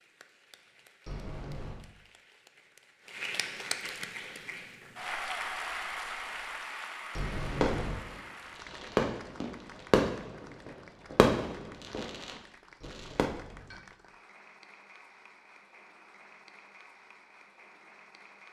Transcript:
(no speech)